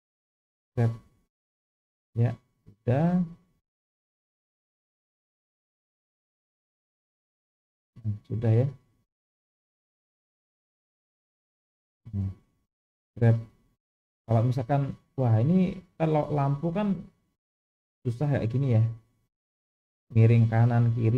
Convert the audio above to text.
Ya, udah. Sudah ya. Grab. Kalau misalkan wah ini kalau lampu kan susah kayak gini ya, miring kanan kiri